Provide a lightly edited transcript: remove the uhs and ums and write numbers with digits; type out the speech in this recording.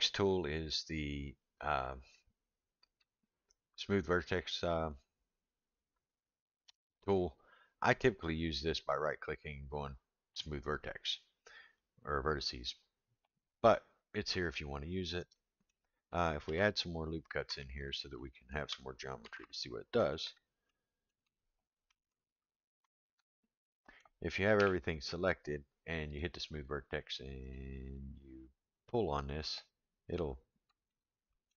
next tool is the Smooth Vertex tool. I typically use this by right-clicking and going Smooth Vertex or Vertices, but it's here if you want to use it. If we add some more loop cuts in here so that we can have some more geometry to see what it does. If you have everything selected and you hit the Smooth Vertex and you pull on this, it'll